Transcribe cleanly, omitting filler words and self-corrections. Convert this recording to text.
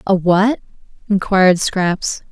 "A what?" inquired Scraps.